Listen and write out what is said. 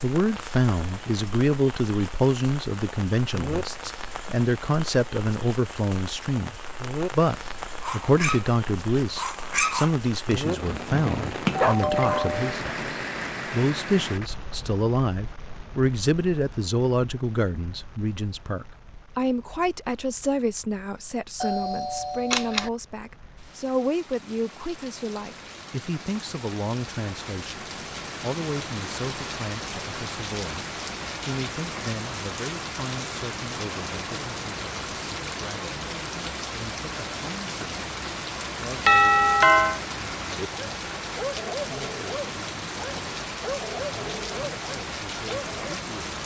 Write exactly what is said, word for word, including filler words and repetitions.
The word found is agreeable to the repulsions of the conventionalists and their concept of an overflowing stream. But, according to Doctor Buist, some of these fishes were found on the tops of haystacks. Those fishes, still alive, were exhibited at the Zoological Gardens, Regent's Park. "I am quite at your service now," said Sir Norman, springing on horseback, "so I'll wait with you quick as you like." If he thinks of a long translation, all the way from the south of France to Upper Savoy, he may think then of a very fine silken oval by different people of the city of Dragon, and such a fine surface, well guarded by sentinels and fences. He is right in his observation. The vast outdoors is very propitiating